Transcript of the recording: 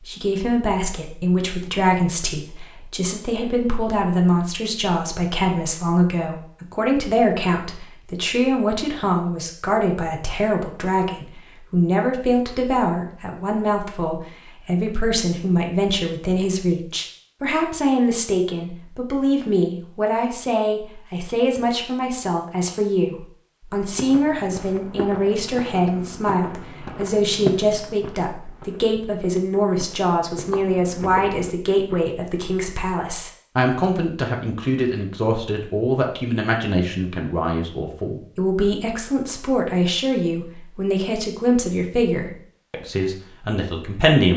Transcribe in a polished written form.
She gave him a basket in which were the dragon's teeth, just as they had been pulled out of the monster's jaws by Cadmus long ago. According to their account, the tree on which it hung was guarded by a terrible dragon, who never failed to devour, at one mouthful, every person who might venture within his reach. Perhaps I am mistaken, but believe me, what I say as much for myself as for you." On seeing her husband, Anna raised her head and smiled, as though she had just waked up. The gape of his enormous jaws was nearly as wide as the gateway of the king's palace. "I am confident to have included and exhausted all that human imagination can rise or fall. It will be excellent sport, I assure you, when they catch a glimpse of your figure." "Is a little compendium